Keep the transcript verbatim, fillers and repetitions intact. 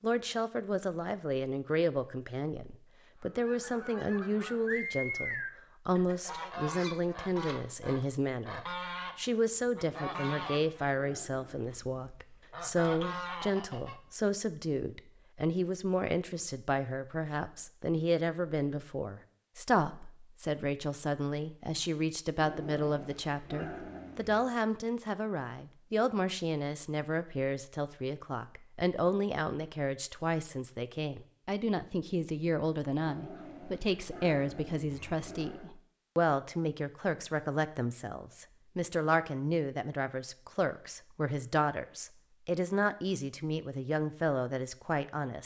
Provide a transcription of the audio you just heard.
Lord Chelford was a lively and agreeable companion, but there was something unusually gentle, almost resembling tenderness, in his manner. She was so different from her gay, fiery self in this walk, so gentle, so subdued, and he was more interested by her, perhaps, than he had ever been before. "Stop," said Rachel suddenly, as she reached about the middle of the chapter. "The Dulhamptons have arrived. The old Marchioness never appears till three o'clock, and only out in the carriage twice since they came. I do not think he is a year older than I, but takes airs because he's a trustee." "Well, to make your clerks recollect themselves. Mister Larkin knew that Driver's clerks were his daughters. It is not easy to meet with a young fellow that is quite honest.